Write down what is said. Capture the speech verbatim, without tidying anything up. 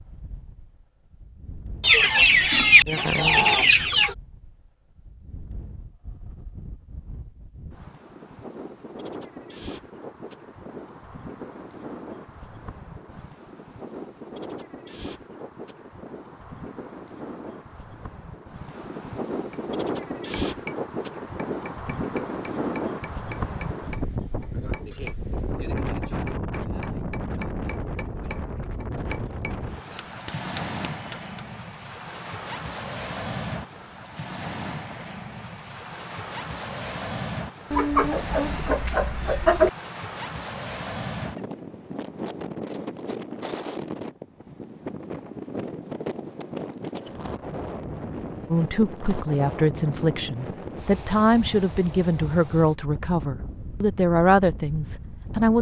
Yeah. Too quickly after its infliction, that time should have been given to her girl to recover, that there are other things, and I will